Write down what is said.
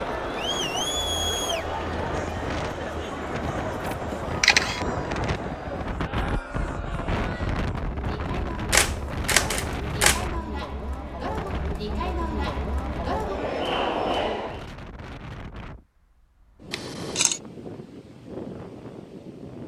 (no speech)